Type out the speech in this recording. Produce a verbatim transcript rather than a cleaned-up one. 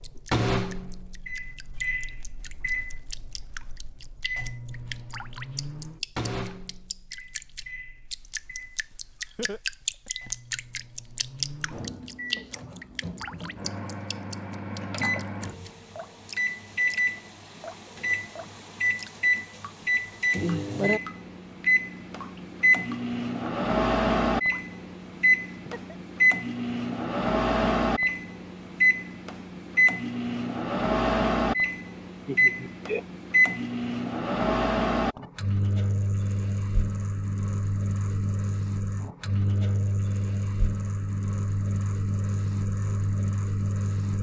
(no speech)